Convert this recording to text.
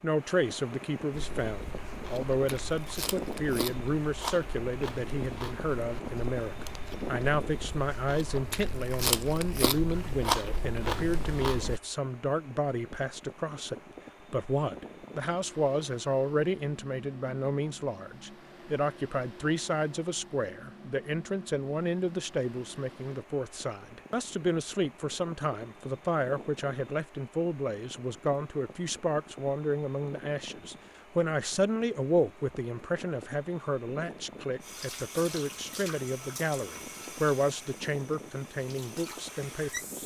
No trace of the keeper was found, although at a subsequent period rumors circulated that he had been heard of in America. I now fixed my eyes intently on the one illumined window, and it appeared to me as if some dark body passed across it. But what? The house was, as already intimated, by no means large. It occupied 3 sides of a square, the entrance and one end of the stables making the 4th side. I must have been asleep for some time, for the fire, which I had left in full blaze, was gone to a few sparks wandering among the ashes, when I suddenly awoke with the impression of having heard a latch click at the further extremity of the gallery, where was the chamber containing books and papers.